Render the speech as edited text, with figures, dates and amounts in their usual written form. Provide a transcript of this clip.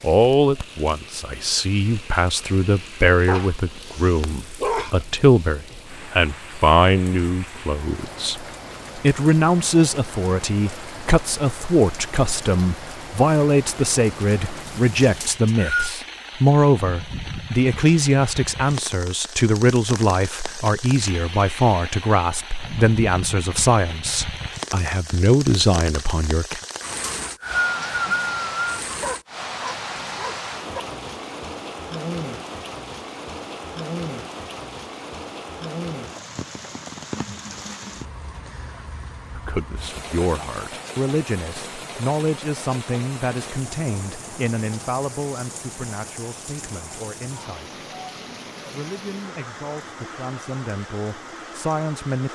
All at once I see you pass through the barrier with a groom, a tilbury, and fine new clothes. It renounces authority, cuts athwart custom, violates the sacred, rejects the myths. Moreover, the ecclesiastic's answers to the riddles of life are easier by far to grasp than the answers of science. I have no design upon your... goodness of your heart. Religionist, knowledge is something that is contained in an infallible and supernatural statement or insight. Religion exalts the transcendental, science manipulates